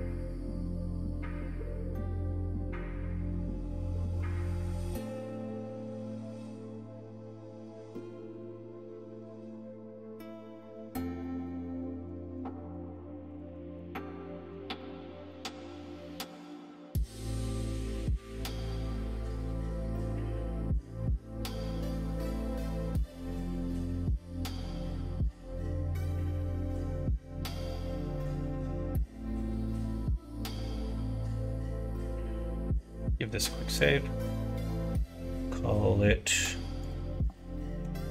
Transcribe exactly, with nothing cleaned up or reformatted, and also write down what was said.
Give this a quick save. Call it